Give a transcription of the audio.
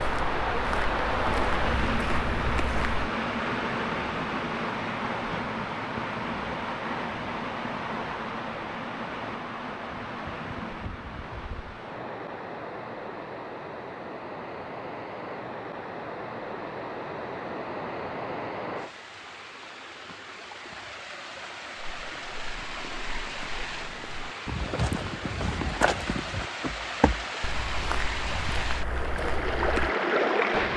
(no speech)